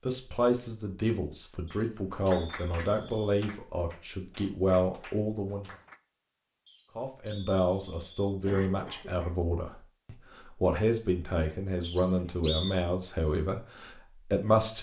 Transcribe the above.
This place is the devil's for dreadful colds, and I don't believe I should get well all the winter. Cough and bowels are still very much out of order. What has been taken has run into our mouths, however. It must